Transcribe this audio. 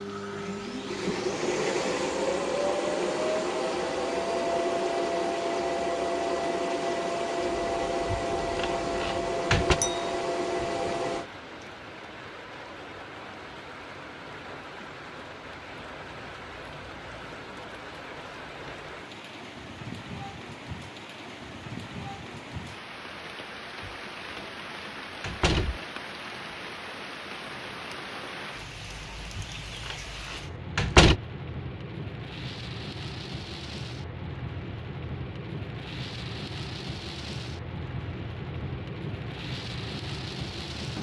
(no speech)